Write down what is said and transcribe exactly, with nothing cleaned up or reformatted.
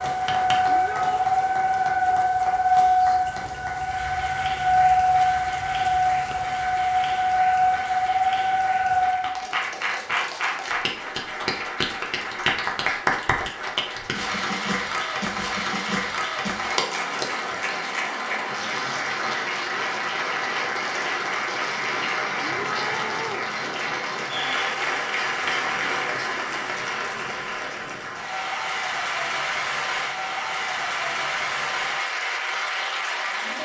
(no speech)